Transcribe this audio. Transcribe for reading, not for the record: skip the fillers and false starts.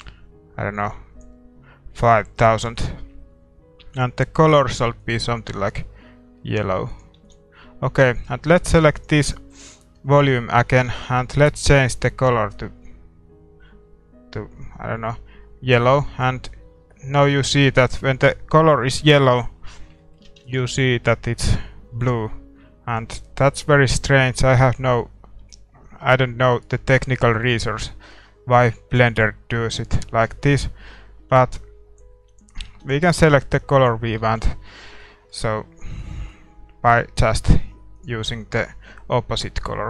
I don't know, 5,000. And the color shall be something like yellow. Okay, and let's select this volume again, and let's change the color to I don't know, yellow. And now you see that when the color is yellow, you see that it's blue, and that's very strange. I don't know the technical reasons why Blender does it like this, but we can select the color we want, so by just using the opposite color.